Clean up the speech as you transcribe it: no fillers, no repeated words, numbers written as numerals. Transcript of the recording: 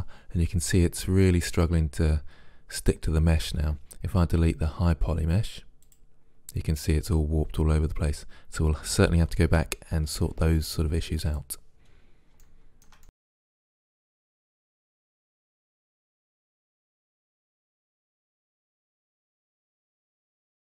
and you can see it's really struggling to stick to the mesh now. If I delete the high poly mesh, you can see it's all warped all over the place. So we'll certainly have to go back and sort those sort of issues out.